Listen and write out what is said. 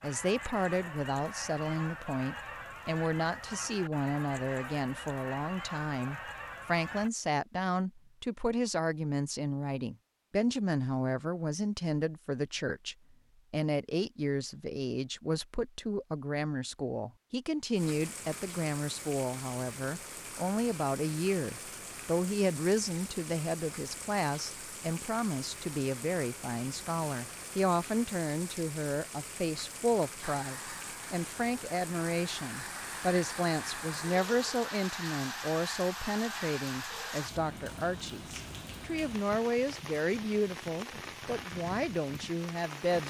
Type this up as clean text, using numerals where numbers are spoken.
as they parted without settling the point and were not to see one another again for a long time, Franklin sat down to put his arguments in writing. Benjamin, however, was intended for the church, and at 8 years of age was put to a grammar school. He continued at the grammar school, however, only about a year, though he had risen to the head of his class and promised to be a very fine scholar. He often turned to her a face full of pride and frank admiration, but his glance was never so intimate or so penetrating as Dr. Archie's. The tree of Norway is very beautiful, but why don't you have beds